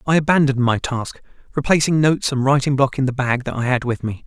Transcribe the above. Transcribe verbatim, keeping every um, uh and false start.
I abandoned my task, replacing notes and writing block in the bag that I had with me.